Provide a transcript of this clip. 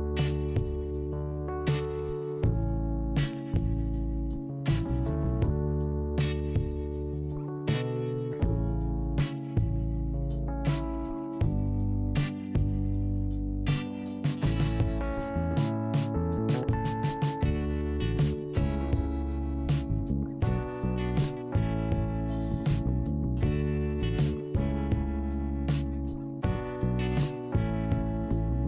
(no speech)